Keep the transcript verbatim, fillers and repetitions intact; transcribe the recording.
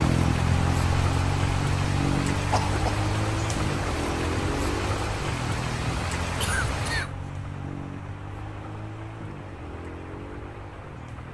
(no speech)